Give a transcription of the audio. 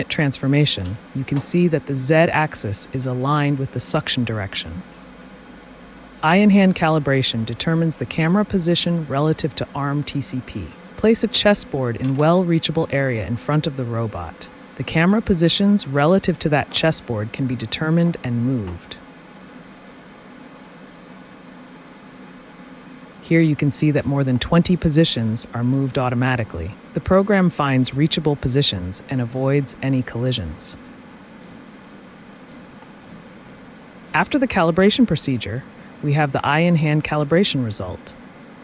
transformation, you can see that the Z-axis is aligned with the suction direction. Eye-in-hand calibration determines the camera position relative to arm TCP. Place a chessboard in well-reachable area in front of the robot. The camera positions relative to that chessboard can be determined and moved. Here you can see that more than 20 positions are moved automatically. The program finds reachable positions and avoids any collisions. After the calibration procedure, we have the eye-in-hand calibration result.